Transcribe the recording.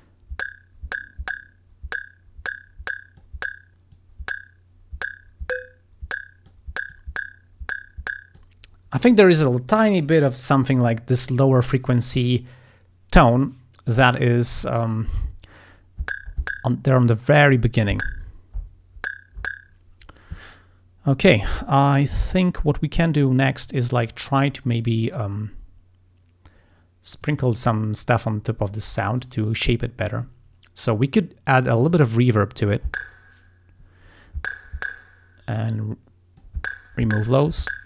I think there is a tiny bit of something like this lower frequency tone that is there on the very beginning. Okay, I think what we can do next is like try to maybe sprinkle some stuff on top of the sound to shape it better. So we could add a little bit of reverb to it and remove those.